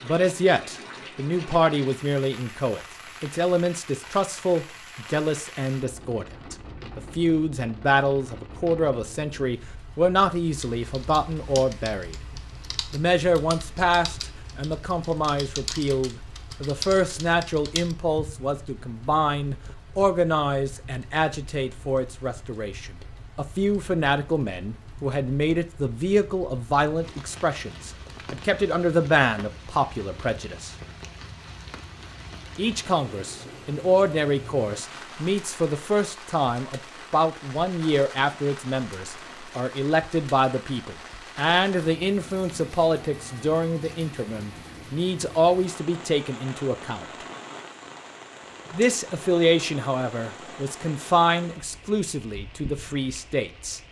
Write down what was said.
But as yet, the new party was merely inchoate, its elements distrustful, jealous, and discordant. The feuds and battles of a quarter of a century were not easily forgotten or buried. The measure once passed, and the compromise repealed, the first natural impulse was to combine, organize, and agitate for its restoration. A few fanatical men, who had made it the vehicle of violent expressions, had kept it under the ban of popular prejudice. Each Congress, in ordinary course, meets for the first time about 1 year after its members are elected by the people, and the influence of politics during the interim needs always to be taken into account. This affiliation, however, was confined exclusively to the free states,